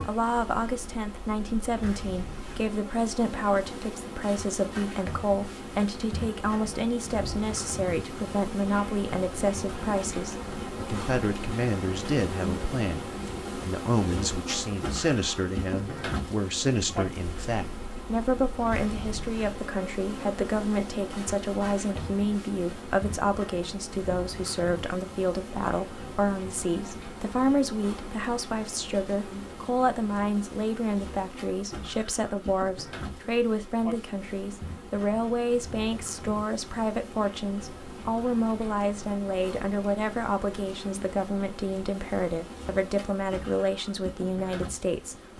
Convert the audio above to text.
A law of August 10, 1917, gave the President power to fix the prices of wheat and coal, and to take almost any steps necessary to prevent monopoly and excessive prices. The Confederate commanders did have a plan, and the omens which seemed sinister to him were sinister in fact. Never before in the history of the country had the government taken such a wise and humane view of its obligations to those who served on the field of battle or on the seas. The farmer's wheat, the housewife's sugar, coal at the mines, labor in the factories, ships at the wharves, trade with friendly countries, the railways, banks, stores, private fortunes, all were mobilized and laid under whatever obligations the government deemed imperative of our diplomatic relations with the United States,